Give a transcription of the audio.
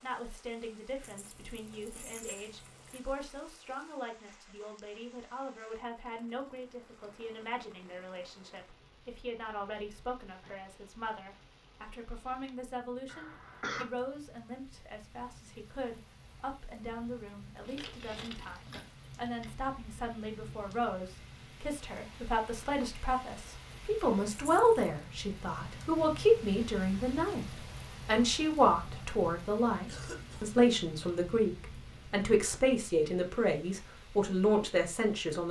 Notwithstanding the difference between youth and age, he bore so strong a likeness to the old lady that Oliver would have had no great difficulty in imagining their relationship, if he had not already spoken of her as his mother. After performing this evolution, he rose and limped as fast as he could up and down the room at least a dozen times, and then stopping suddenly before Rose, kissed her without the slightest preface. "People must dwell there," she thought, "who will keep me during the night." And she walked toward the light. Translations from the Greek, and to expatiate in the praise, or to launch their censures on